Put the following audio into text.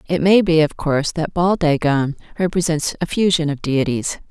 It may be, of course, that Baal Dagon represents a fusion of deities,